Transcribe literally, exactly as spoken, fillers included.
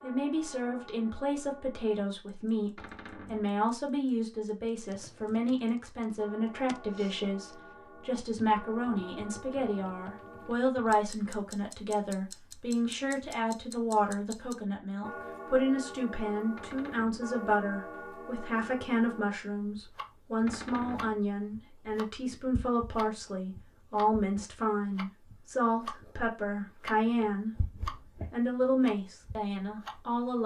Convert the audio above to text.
They may be served in place of potatoes with meat, and may also be used as a basis for many inexpensive and attractive dishes, just as macaroni and spaghetti are. Boil the rice and coconut together, being sure to add to the water the coconut milk. Put in a stew pan two ounces of butter with half a can of mushrooms, one small onion, and a teaspoonful of parsley, all minced fine. Salt, pepper, cayenne, and a little mace, Diana, all alike.